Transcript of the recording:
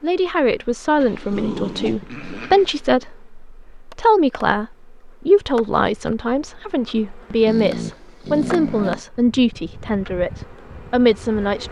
Lady Harriet was silent for a minute or two. Then she said, "Tell me, Claire, you've told lies sometimes, haven't you? Be amiss, when simpleness and duty tender it. A Midsummer Night's